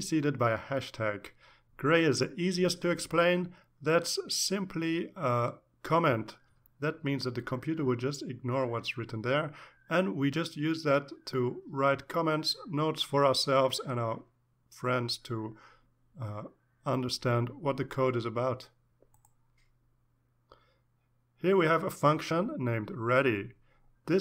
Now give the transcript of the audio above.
preceded by a hashtag. Gray is the easiest to explain. That's simply a comment. That means that the computer will just ignore what's written there, and we just use that to write comments, notes for ourselves and our friends to understand what the code is about. Here we have a function named ready. This